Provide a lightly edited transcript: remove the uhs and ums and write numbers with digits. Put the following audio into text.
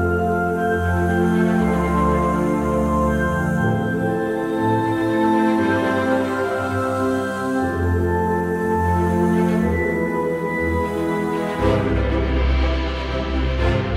(no speech)